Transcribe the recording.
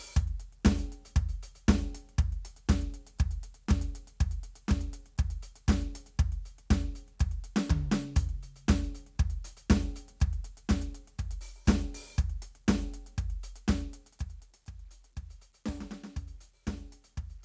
(no speech)